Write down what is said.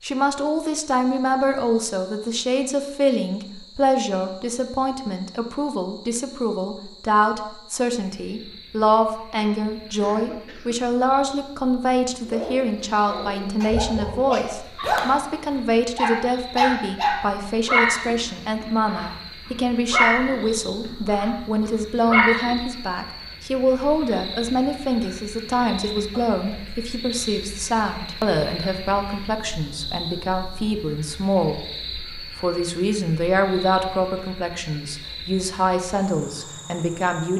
She must all this time remember also that the shades of feeling, pleasure, disappointment, approval, disapproval, doubt, certainty, love, anger, joy, which are largely conveyed to the hearing child by intonation of voice, must be conveyed to the deaf baby by facial expression and manner. He can be shown a whistle, then, when it is blown behind his back, he will hold up as many fingers as the times it was blown if he perceives the sound. And have pale complexions and become feeble and small. For this reason they are without proper complexions, use high sandals, and become beautiful.